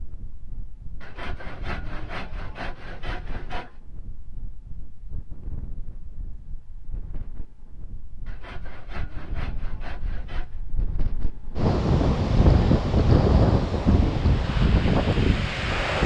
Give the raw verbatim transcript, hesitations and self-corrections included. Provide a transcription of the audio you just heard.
(no speech)